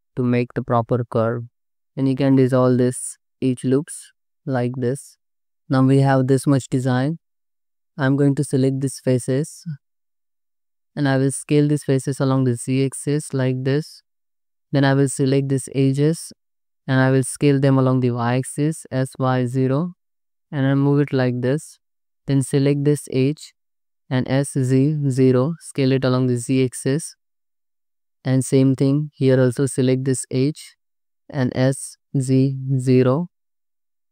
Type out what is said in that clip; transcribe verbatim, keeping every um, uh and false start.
to make the proper curve. And you can dissolve this each loops like this. Now we have this much design. I'm going to select these faces and I will scale these faces along the z-axis like this. Then I will select these edges and I will scale them along the y-axis S Y zero and I'll move it like this. Then select this edge and S Z zero, scale it along the z-axis. And same thing here, also select this edge and S Z zero